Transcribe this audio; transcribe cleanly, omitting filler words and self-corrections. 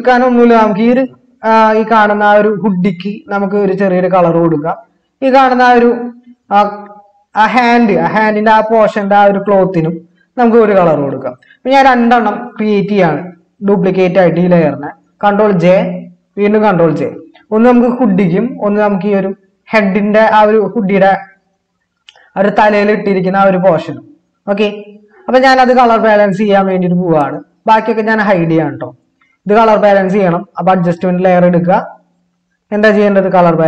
ഒന്നുമില്ല, നമുക്ക് ഈ കാണുന്ന ആ ഒരു ഹുഡിക്ക് നമുക്ക് ഒരു ചെറിയൊരു കളർ കൊടുക്കാം. ഈ കാണുന്ന ആ ഒരു ഹാൻഡിന്റെ ആ പോർഷന്റെ ആ ഒരു ക്ലോത്തിനും നമുക്ക് ഒരു കളർ കൊടുക്കാം. ഞാൻ 2 എണ്ണം ക്രിയേറ്റ് ചെയ്യാണ് ഡ്യൂപ്ലിക്കേറ്റ് ആയിട്ട് ഈ ലെയറിനെ. Ctrl+J, വീണ്ടും Ctrl+J. ഒന്ന് നമുക്ക് ഹുഡിക്കും, ഒന്ന് നമുക്ക് ഈ ഒരു ഹെഡിന്റെ ആ ഒരു ഹുഡിയുടെ ഒരു തലയിൽ ഇട്ടിരിക്കുന്ന ആ ഒരു പോർഷനും. ഓക്കെ, അപ്പൊ ഞാൻ അത് കളർ ബാലൻസ് ചെയ്യാൻ വേണ്ടിയിട്ട് പോവാണ്. ബാക്കിയൊക്കെ ഞാൻ ഹൈഡ് ചെയ്യാം കേട്ടോ. ഇത് കളർ ബാലൻസ് ചെയ്യണം. അപ്പൊ അഡ്ജസ്റ്റ്മെന്റ് ലെയർ എടുക്കുക. എന്താ ചെയ്യേണ്ടത്? കളർ